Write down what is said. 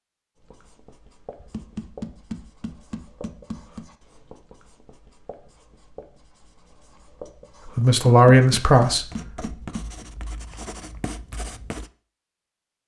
With Mr. Lowry and Miss Price.